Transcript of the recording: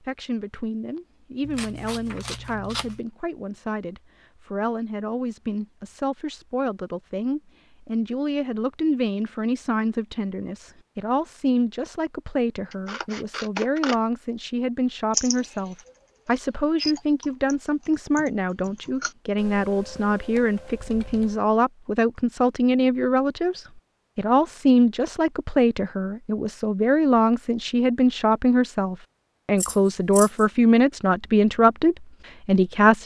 affection between them, even when Ellen was a child, had been quite one-sided, for Ellen had always been a selfish, spoiled little thing, and Julia had looked in vain for any signs of tenderness. It all seemed just like a play to her. It was so very long since she had been shopping herself. "I suppose you think you've done something smart now, don't you? Getting that old snob here and fixing things all up without consulting any of your relatives?" It all seemed just like a play to her. It was so very long since she had been shopping herself. "And close the door for a few minutes, not to be interrupted?" And he cast